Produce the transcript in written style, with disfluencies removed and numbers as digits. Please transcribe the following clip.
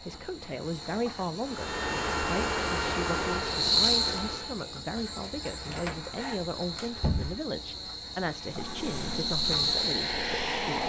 His coat-tail was very far longer. His tights, his shoe buckles, his eyes, and his stomach were very far bigger than those of any other old gentleman in the village, and as to his chin, it did not only say